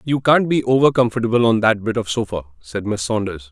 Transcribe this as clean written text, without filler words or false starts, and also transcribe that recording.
"You can't be over-comfortable on that bit of sofa," said Miss Saunders.